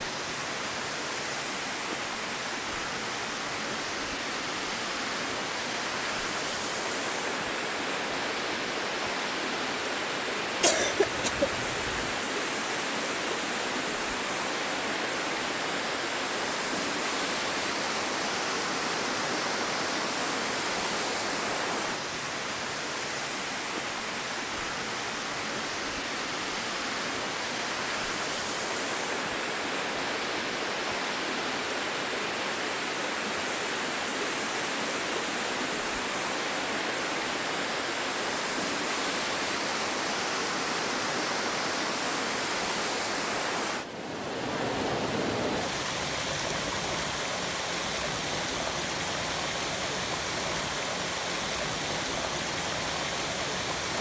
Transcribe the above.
(no speech)